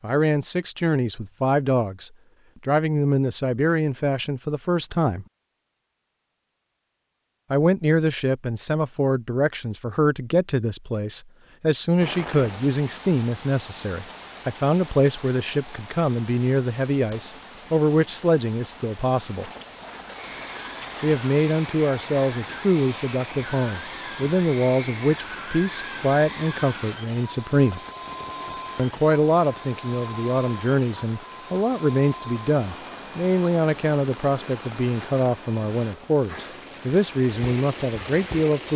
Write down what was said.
I ran 6 journeys with 5 dogs, driving them in the Siberian fashion for the first time. I went near the ship and semaphored directions for her to get to this place as soon as she could, using steam if necessary. I found a place where the ship could come and be near the heavy ice, over which sledging is still possible. We have made unto ourselves a truly seductive home, within the walls of which peace, quiet, and comfort reign supreme. I've done quite a lot of thinking over the autumn journeys, and a lot remains to be done, mainly on account of the prospect of being cut off from our winter quarters. For this reason, we must have a great deal of food